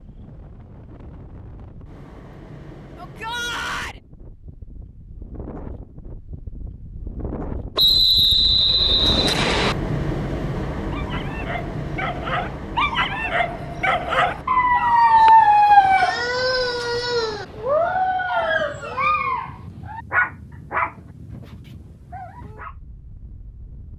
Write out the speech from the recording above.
Oh God!